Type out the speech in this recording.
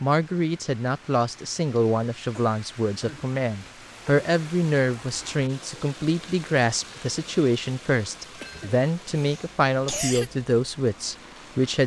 Marguerite had not lost a single one of Chauvelin's words of command. Her every nerve was trained to completely grasp the situation first, then to make a final appeal to those wits which had